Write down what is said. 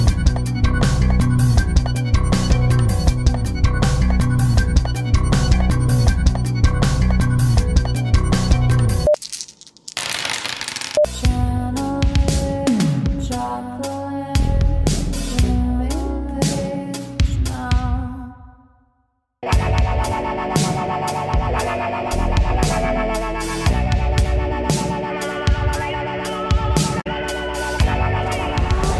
(no speech)